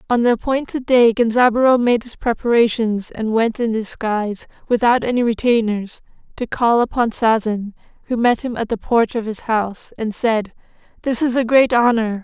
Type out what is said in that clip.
On the appointed day, Genzaburô made his preparations and went in disguise, without any retainers, to call upon Sazan, who met him at the porch of his house, and said, "This is a great honor.